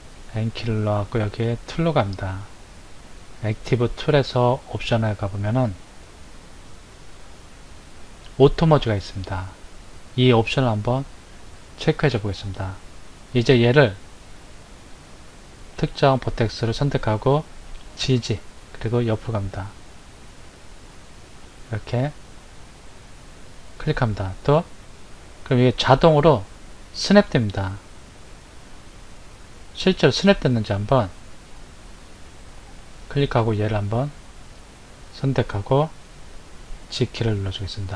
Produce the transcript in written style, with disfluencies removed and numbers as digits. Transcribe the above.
N키를 넣어갖고 여기에 툴로 갑니다. 액티브 툴에서 옵션을 가보면은 오토머지가 있습니다. 이 옵션을 한번 체크해줘 보겠습니다. 이제 얘를 특정 버텍스를 선택하고 지지 그리고 옆으로 갑니다. 이렇게 클릭합니다. 또 그럼 이게 자동으로 스냅됩니다. 실제로 스냅됐는지 한번 클릭하고 얘를 한번 선택하고 G키를 눌러주겠습니다.